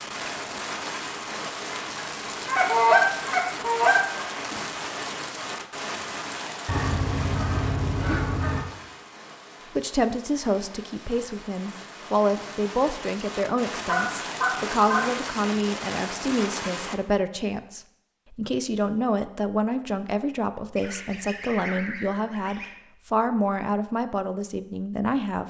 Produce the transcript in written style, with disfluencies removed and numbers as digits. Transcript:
which tempted his host to keep pace with him, while if they both drank at their own expense, the causes of economy and abstemiousness had a better chance. In case you don't know it, that when I've drunk every drop of this and sucked the lemon, you'll have had far more out of my bottle this evening than I have.